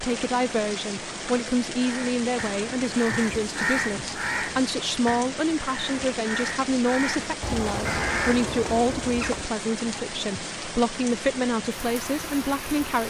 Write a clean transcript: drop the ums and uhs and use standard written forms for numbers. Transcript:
take a diversion when it comes easily in their way and is no hindrance to business, and such small, unimpassioned revenges have an enormous effect in life, running through all degrees of pleasant infliction, blocking the fit men out of places and blackening character